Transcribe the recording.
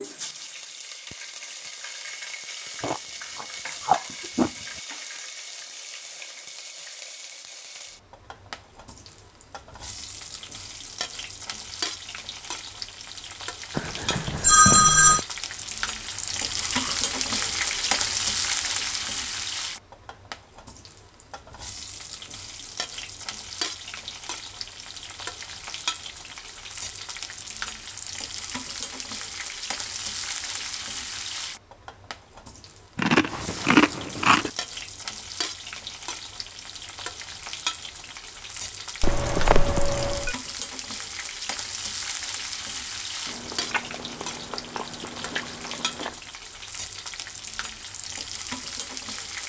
(no speech)